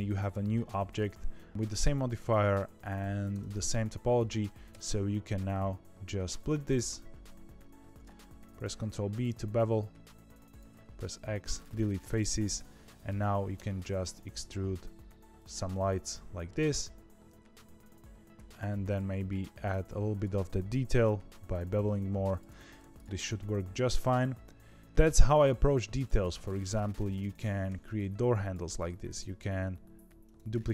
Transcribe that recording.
you have a new object with the same modifier and the same topology. So you can now just split this, press Ctrl B to bevel, press X, delete faces, and now you can just extrude some lights like this, and then maybe add a little bit of the detail by beveling more. This should work just fine. That's how I approach details. For example, you can create door handles like this. You can duplicate